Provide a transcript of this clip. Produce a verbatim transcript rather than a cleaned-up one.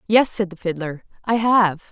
Yes, said the fiddler, I have.